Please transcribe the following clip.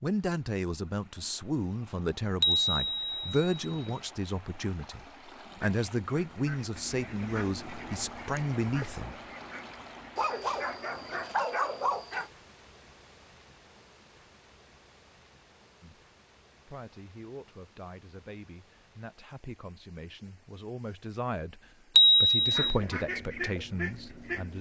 When Dante was about to swoon from the terrible sight, Virgil watched his opportunity, and as the great wings of Satan rose, he sprang beneath them. Piety, he ought to have died as a baby, and that happy consummation was almost desired, but he disappointed expectations and